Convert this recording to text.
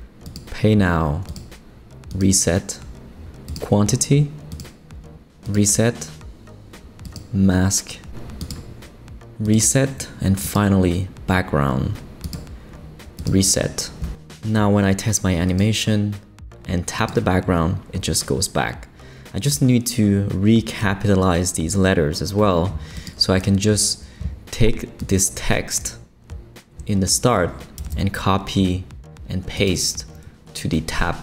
pay now, reset, quantity, reset, mask, reset, and finally background, reset. Now when I test my animation and tap the background, it just goes back. I just need to recapitalize these letters as well, so I can just take this text in the start and copy and paste to the tap